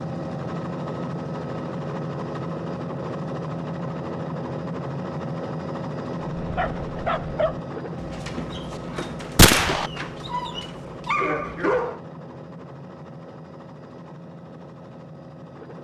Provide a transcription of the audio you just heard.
(no speech)